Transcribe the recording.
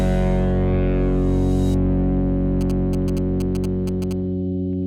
(no speech)